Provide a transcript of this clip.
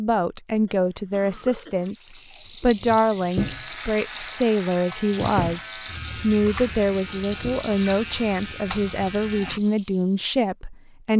boat and go to their assistance, but Darling, great sailor as he was, knew that there was little or no chance of his ever reaching the doomed ship, and